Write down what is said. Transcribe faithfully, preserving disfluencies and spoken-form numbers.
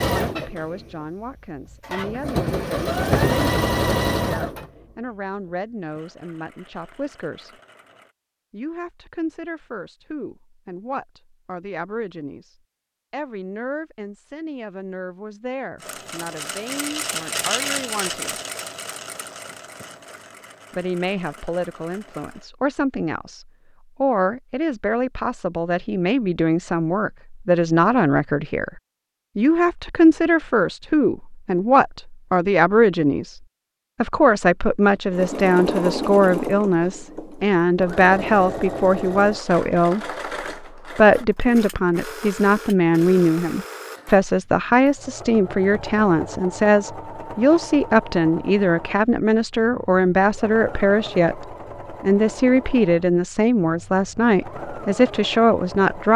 One of the pair was John Watkins, and the other was and a round red nose and mutton-chop whiskers. You have to consider first who and what are the Aborigines. Every nerve and sinew of a nerve was there, not a vein or an artery wanting. But he may have political influence or something else, or it is barely possible that he may be doing some work that is not on record here. You have to consider first who and what are the Aborigines. Of course, I put much of this down to the score of illness and of bad health before he was so ill, but depend upon it, he's not the man we knew him. Professes the highest esteem for your talents and says, you'll see Upton either a cabinet minister or ambassador at Paris yet. And this he repeated in the same words last night, as if to show it was not dry.